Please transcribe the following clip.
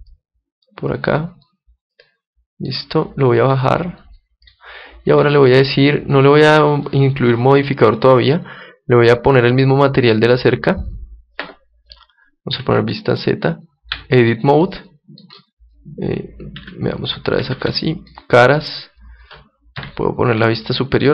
por acá. Listo, lo voy a bajar. Y ahora le voy a decir, no le voy a incluir modificador todavía, le voy a poner el mismo material de la cerca. Vamos a poner vista Z, edit mode, veamos otra vez acá, sí, caras, puedo poner la vista superior.